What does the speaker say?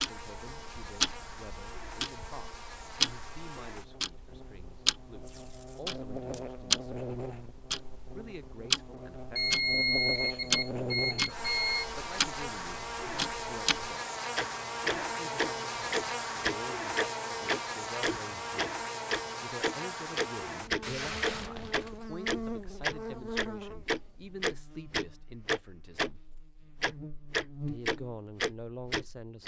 Beethoven, Schubert, Weber, or even Bach, from his B minor suite for strings and flute, also indulged in this sort of thing. Really a graceful and effective form of composition. But like with early music, it didn't scale to hits. So let's leave aside the technique and go over the depth of the well-known themes. With their energetic rhythms, they electrify to the point of excited demonstration, even the sleepiest indifferentism. He is gone and can no longer send us